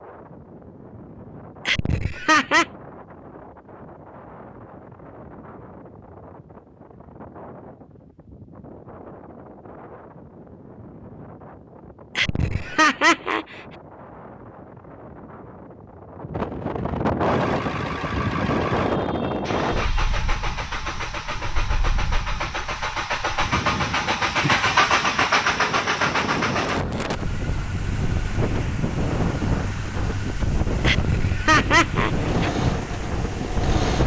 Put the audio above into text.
(no speech)